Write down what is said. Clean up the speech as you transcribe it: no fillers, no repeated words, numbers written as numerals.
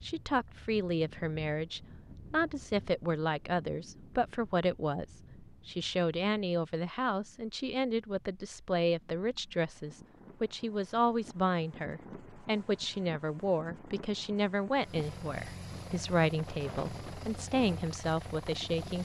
She talked freely of her marriage, not as if it were like others, but for what it was. She showed Annie over the house, and she ended with a display of the rich dresses which he was always buying her, and which she never wore, because she never went anywhere, his writing table, and staying himself with a shaking